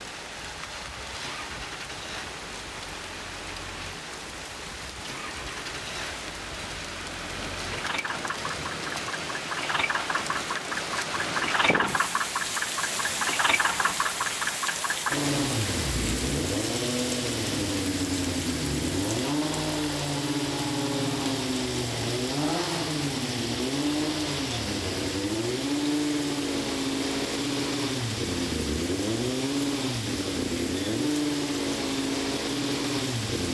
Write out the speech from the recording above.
(no speech)